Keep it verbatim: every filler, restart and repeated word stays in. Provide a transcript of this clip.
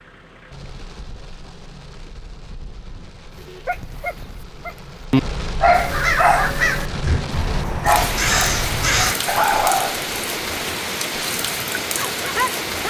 (no speech)